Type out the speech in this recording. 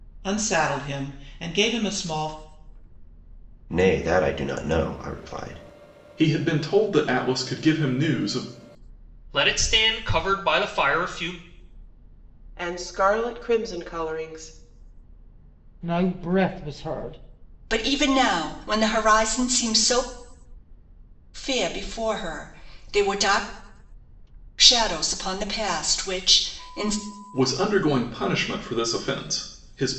unsaddled him, and gave him a small... Nay, that I do not know, I replied. He had been told that Atlas could give him news of... Let it stand covered by the fire a few... And scarlet crimson colorings. No breath was heard. But even now, when the horizon seemed so fair before her, there were dark shadows upon the past which... was undergoing punishment for this offense.